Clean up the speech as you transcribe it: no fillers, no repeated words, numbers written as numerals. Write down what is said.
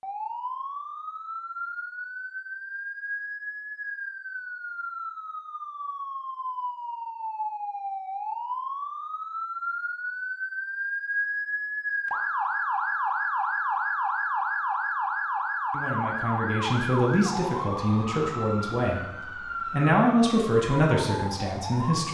I wanted my congregation feel the least difficulty in the churchwarden's way, and now I must refer to another circumstance in the history